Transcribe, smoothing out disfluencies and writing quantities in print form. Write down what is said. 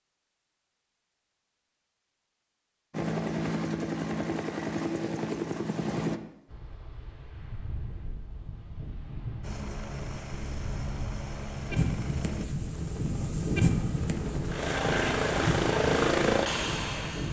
(no speech)